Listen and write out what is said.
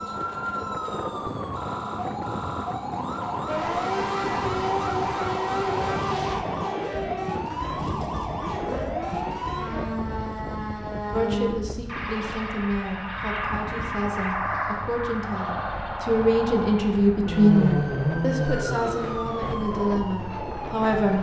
Lordship was secretly sent a man called Kaji Sazen, a fortune teller, to arrange an interview between them. This put Sazen Wala in a dilemma. However,